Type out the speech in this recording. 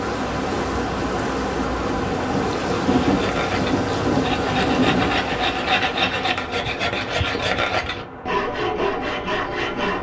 (no speech)